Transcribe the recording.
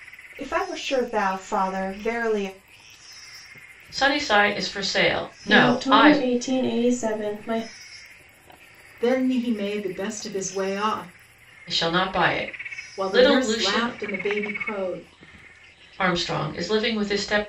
If I were sure thou, father, verily... Sunnyside is for sale. No, October 1887. Then he made the best of his way off. I shall not buy it. While the nurse laughed and the baby crowed. Armstrong is living with his step...